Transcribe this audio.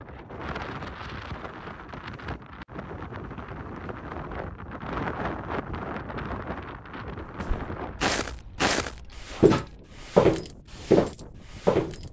(no speech)